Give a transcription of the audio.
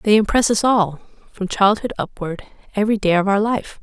They impress us all, from childhood upward, every day of our life.